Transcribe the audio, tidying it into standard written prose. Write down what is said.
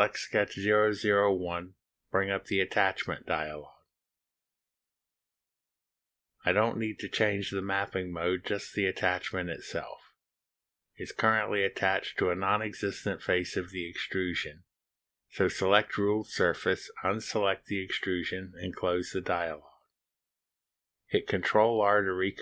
Select sketch 001. Bring up the attachment dialog. I don't need to change the mapping mode, just the attachment itself. It's currently attached to a non-existent face of the extrusion, so select Ruled Surface, unselect the extrusion, and close the dialog. Hit Ctrl-R to